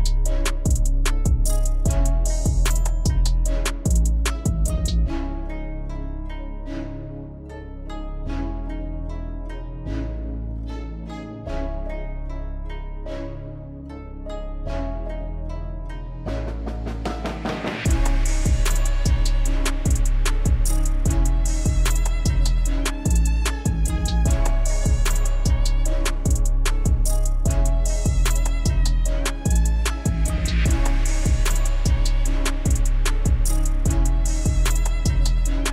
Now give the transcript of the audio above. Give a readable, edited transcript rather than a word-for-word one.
(no speech)